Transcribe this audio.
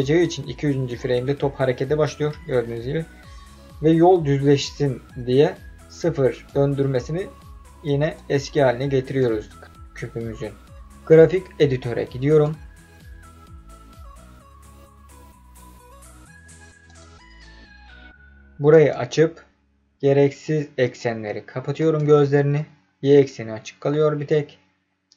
için 200. frame'de top harekete başlıyor gördüğünüz gibi. Ve yol düzleşsin diye 0 döndürmesini yine eski haline getiriyoruz küpümüzün. Grafik editöre gidiyorum. Burayı açıp gereksiz eksenleri kapatıyorum gözlerini. Y ekseni açık kalıyor bir tek.